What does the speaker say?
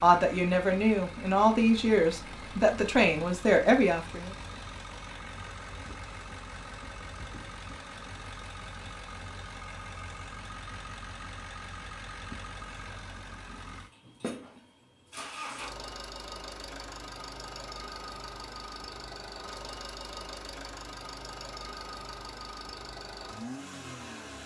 Odd that you never knew, in all these years, that the train was there every afternoon.